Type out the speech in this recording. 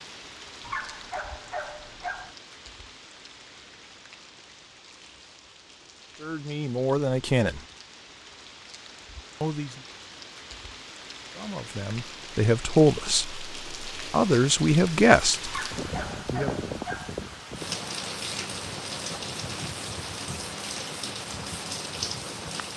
Scared me more than a cannon. Oh, some of them they have told us. Others we have guessed.